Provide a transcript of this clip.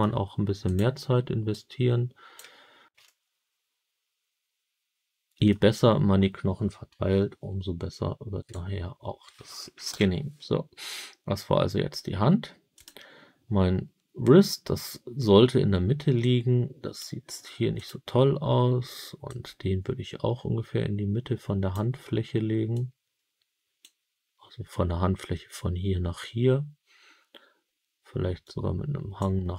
man auch ein bisschen mehr Zeit investieren. Je besser man die Knochen verteilt, umso besser wird nachher auch das Skinning. So, das war also jetzt die Hand. Mein Wrist, das sollte in der Mitte liegen. Das sieht hier nicht so toll aus. Und den würde ich auch ungefähr in die Mitte von der Handfläche legen. Also von der Handfläche von hier nach hier. Vielleicht sogar mit einem Hang nach